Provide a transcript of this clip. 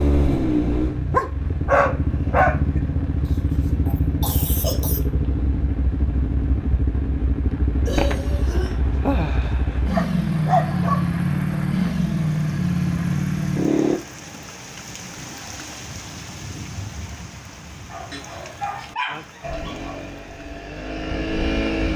(no speech)